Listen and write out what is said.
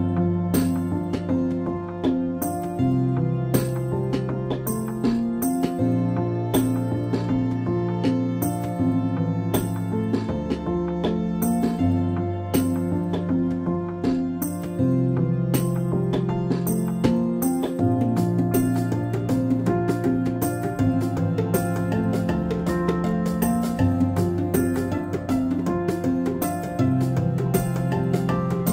(no speech)